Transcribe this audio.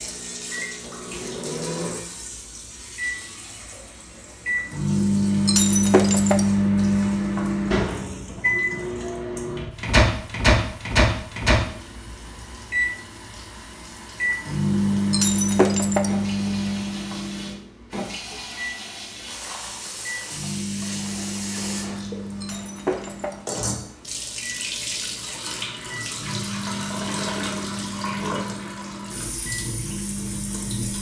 (no speech)